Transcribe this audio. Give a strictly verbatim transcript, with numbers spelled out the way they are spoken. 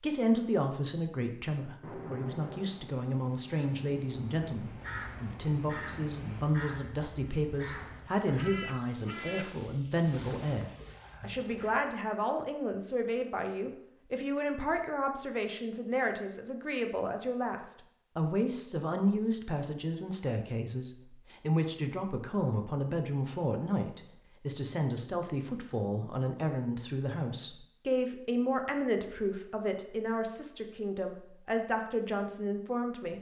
Kit entered the office in a great tremor, for he was not used to going among strange ladies and gentlemen, and the tin boxes and bundles of dusty papers had in his eyes an awful and venerable air. "I should be glad to have all England surveyed by you, if you would impart your observations and narratives as agreeable as your last." A waste of unused passages and staircases, in which to drop a comb upon a bedroom floor at night is to send a stealthy footfall on an errand through the house, gave a more eminent proof of it in our sister kingdom, as Doctor Johnson informed me.